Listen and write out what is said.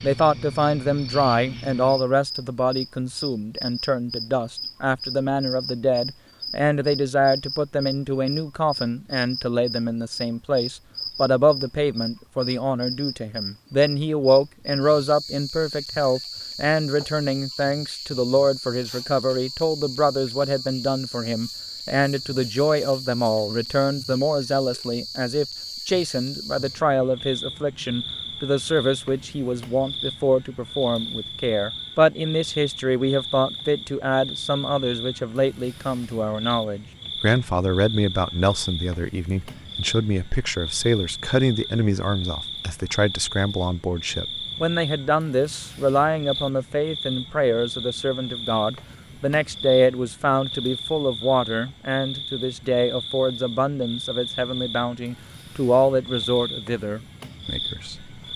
They thought to find them dry, and all the rest of the body consumed, and turned to dust, after the manner of the dead, and they desired to put them into a new coffin, and to lay them in the same place, but above the pavement, for the honor due to him. Then he awoke, and rose up in perfect health, and returning thanks to the Lord for his recovery, told the brothers what had been done for him, and to the joy of them all, returned the more zealously, as if chastened by the trial of his affliction, to the service which he was wont before to perform with care. But in this history we have thought fit to add some others which have lately come to our knowledge. Grandfather read me about Nelson the other evening, and showed me a picture of sailors cutting the enemy's arms off as they tried to scramble on board ship. When they had done this, relying upon the faith and prayers of the servant of God, the next day it was found to be full of water, and to this day affords abundance of its heavenly bounty to all that resort thither. Makers.